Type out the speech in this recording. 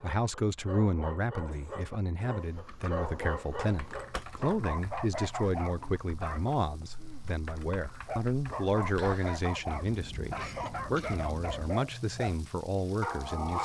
A house goes to ruin more rapidly if uninhabited than with a careful tenant. Clothing is destroyed more quickly by moths than by wear. Modern, larger organization of industry, working hours are much the same for all workers in new